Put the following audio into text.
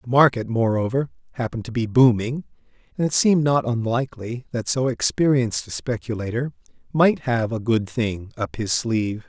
The market, moreover, happened to be booming, and it seemed not unlikely that so experienced a speculator might have a good thing up his sleeve.